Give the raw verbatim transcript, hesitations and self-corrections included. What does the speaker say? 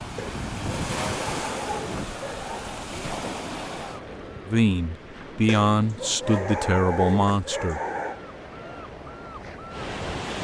Veen. Beyond stood the terrible monster.